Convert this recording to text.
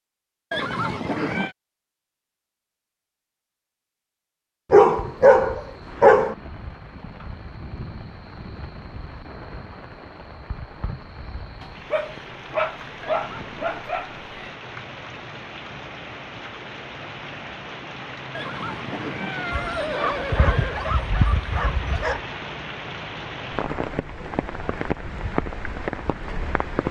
(no speech)